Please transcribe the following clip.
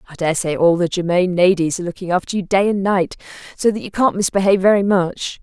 I dare say all the Germain ladies are looking after you day and night, so that you can't misbehave very much.